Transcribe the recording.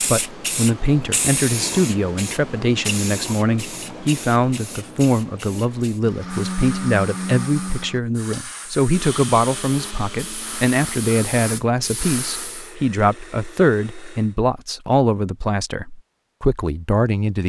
But when the painter entered his studio in trepidation the next morning, he found that the form of the lovely Lilith was painted out of every picture in the room. So he took a bottle from his pocket, and after they had had a glass apiece, he dropped a third in blots all over the plaster. Quickly darting into the